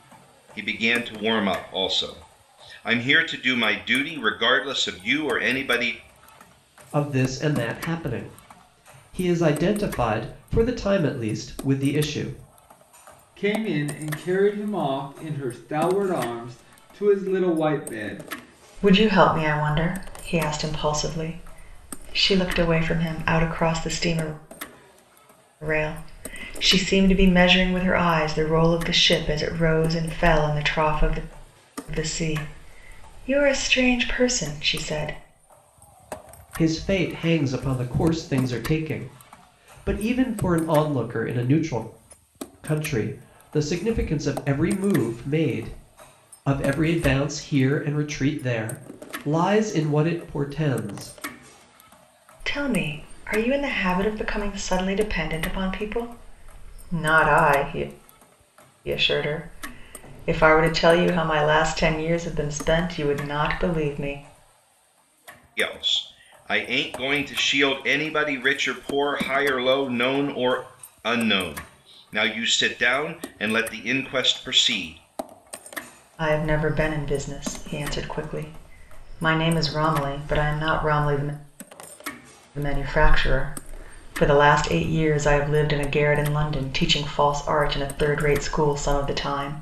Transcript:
He began to warm up also. I'm here to do my duty regardless of you or anybody of this and that happening. He is identified, for the time at least, with the issue. Came in and carried him off in her stalwart arms to his little white bed. Would you help me, I wonder? He asked impulsively. She looked away from him, out across the steamer rail. She seemed to be measuring with her eyes the roll of the ship as it rose and fell in the trough of the sea. You are a strange person, she said. His fate hangs upon the course things are taking. But even for an onlooker in a neutral country, the significance of every move made, of every advance here and retreat there, lies in what it portends. Tell me, are you in the habit of becoming suddenly dependent upon people? Not I, he assured her. If I were to tell you how my last 10 years have been spent, you would not believe me. Else, I ain't going to shield anybody, rich or poor, high or low, known or unknown. Now you sit down and let the inquest proceed. I have never been in business, he answered quickly. My name is Romilly, but I am not Romilly the manufacturer. For the last 8 years I have lived in a garret in London, teaching false art in a third-rate school some of the time.